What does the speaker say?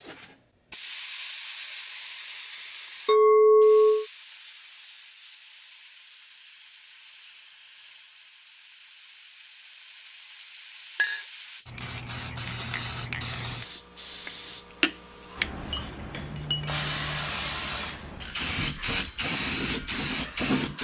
(no speech)